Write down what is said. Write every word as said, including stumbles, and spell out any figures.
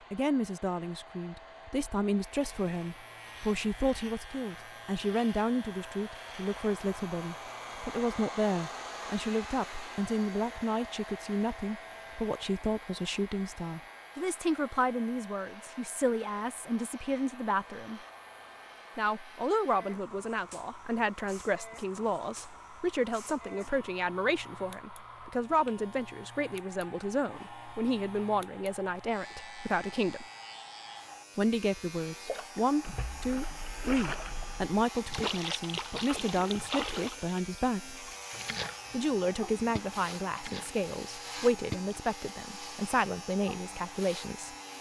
Again Missus Darling screamed, this time in distress for him, for she thought he was killed, and she ran down into the street to look for his little body. But it was not there, and she looked up, and in the black night she could see nothing but what she thought was a shooting star. To this Tink replied in these words, "You silly ass," and disappeared into the bathroom. Now, although Robin Hood was an outlaw, and had transgressed the king's laws, Richard held something approaching admiration for him, because Robin's adventures greatly resembled his own, when he had been wandering as a knight-errant, without a kingdom. Wendy gave the words, one, two, three, and Michael took his medicine, but Mister Darling slipped with behind his back. The jeweler took his magnifying glass and scales, waited and inspected them, and silently made his calculations.